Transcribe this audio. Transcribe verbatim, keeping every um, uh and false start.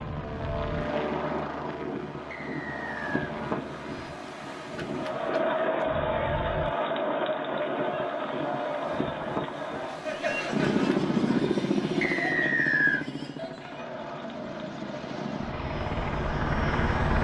(no speech)